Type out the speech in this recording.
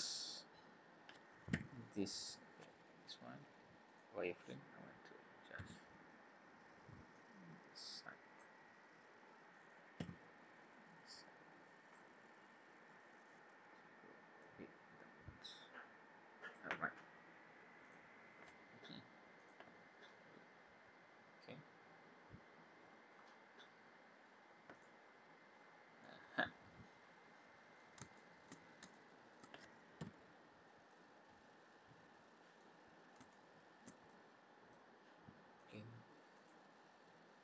this one wireframe. I want to adjust this side. Alright. Okay.